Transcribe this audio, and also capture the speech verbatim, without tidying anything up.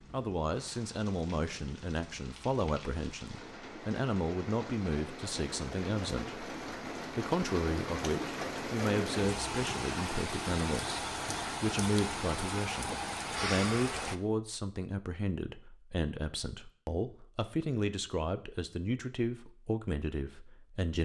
Otherwise, since animal motion and action follow apprehension, an animal would not be moved to seek something absent, the contrary of which we may observe specially in perfect animals, which are moved by possession, for they are moved towards something apprehended and absent. All are fittingly described as the nutritive, augmentative, and